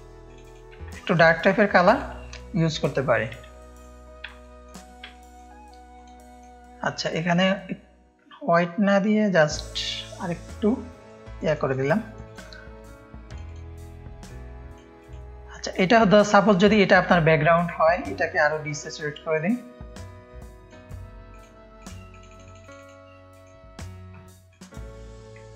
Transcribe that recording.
একটু ডার্ক টাইপের colour use করতে পারি। আচ্ছা, এখানে হোয়াইট না দিয়ে জাস্ট আরেকটু ইয়া করে দিলাম। আচ্ছা, এটা সাপোজ যদি এটা আপনার ব্যাকগ্রাউন্ড হয়, এটাকে আরো ডিস্যাচুরেট করে দিন।